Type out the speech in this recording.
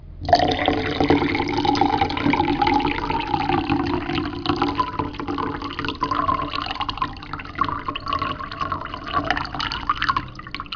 (no speech)